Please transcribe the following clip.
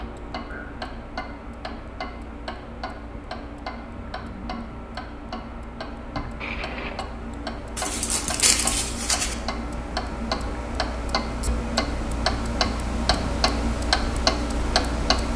(no speech)